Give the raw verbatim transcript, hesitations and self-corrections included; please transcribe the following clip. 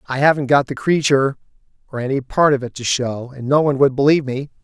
I haven't got the creature or any part of it to show, and no one would believe me